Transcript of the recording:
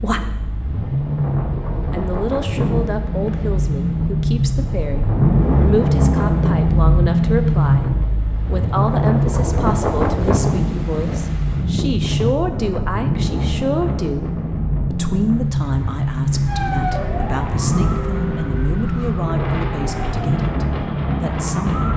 What? I'm the little shriveled-up old hillsman who keeps the ferry," removed his cob pipe long enough to reply, with all the emphasis possible to his squeaky voice, "She sure do, Ike, she sure do." Between the time I asked Matt about the snake film and the moment we arrived in the basement to get it, that summer